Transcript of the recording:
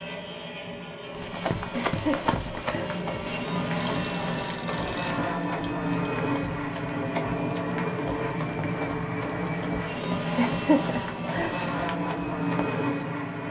(no speech)